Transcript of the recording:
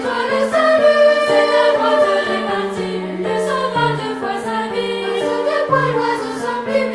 (no speech)